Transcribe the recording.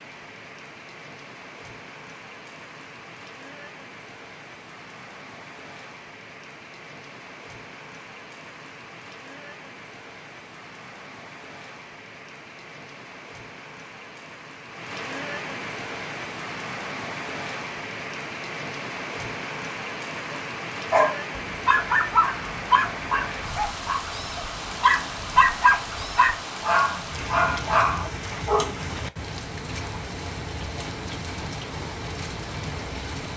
(no speech)